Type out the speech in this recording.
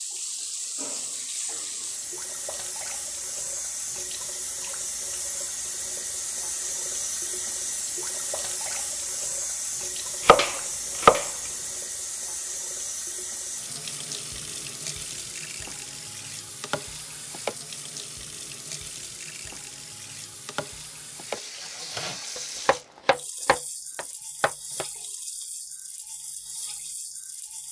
(no speech)